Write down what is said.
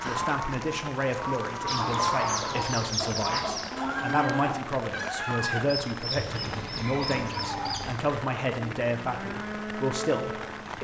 to stack an additional ray of glory to England's fame if Nelson survives, and that Almighty Providence, who has hitherto protected me in all dangers and covered my head in the day of battle, will still,